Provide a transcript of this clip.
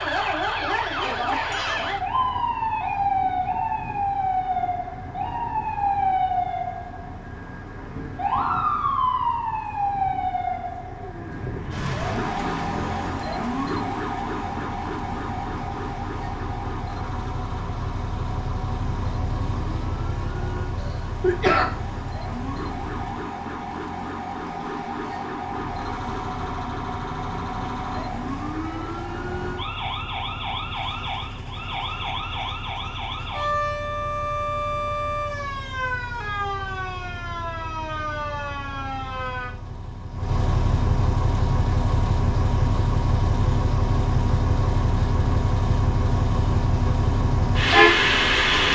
(no speech)